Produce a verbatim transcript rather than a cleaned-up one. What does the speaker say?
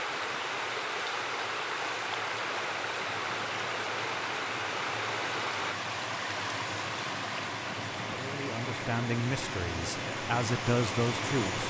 Understanding mysteries as it does those truths